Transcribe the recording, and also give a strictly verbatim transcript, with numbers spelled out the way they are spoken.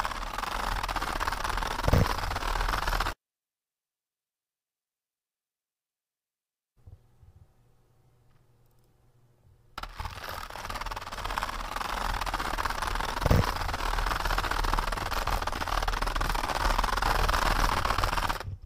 (no speech)